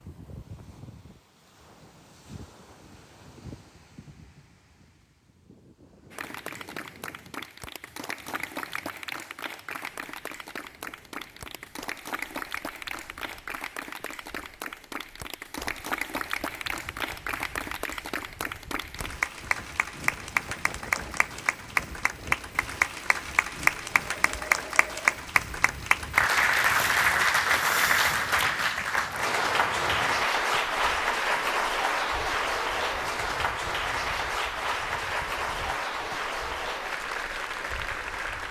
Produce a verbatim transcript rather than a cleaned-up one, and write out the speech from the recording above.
(no speech)